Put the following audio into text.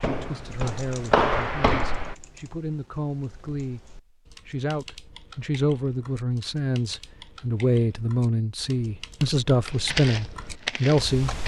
She twisted her hair with her hands. She put in the comb with glee. She's out, and she's over the glittering sands, and away to the moaning sea. Mrs. Duff was spinning, and Elsie,